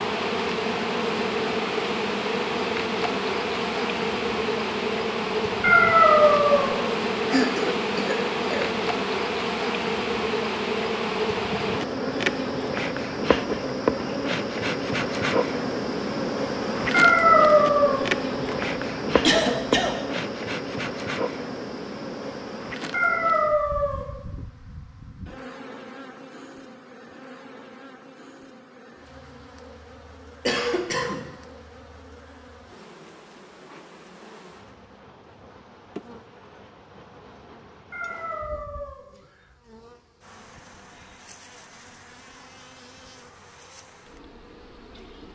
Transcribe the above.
(no speech)